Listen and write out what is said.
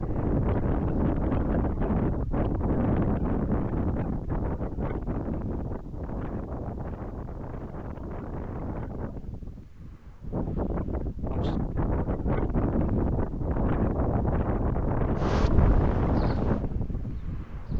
(no speech)